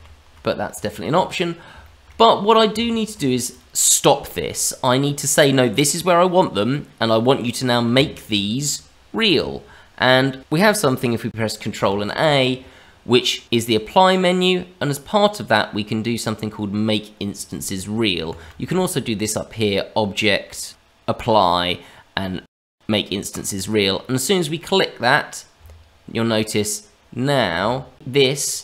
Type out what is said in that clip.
but that's definitely an option. But what I do need to do is stop this. I need to say, no, this is where I want them, and I want you to now make these real. And we have something if we press Control and A, which is the apply menu, and as part of that we can do something called make instances real. You can also do this up here, object, apply, and make instances real. And as soon as we click that, you'll notice now this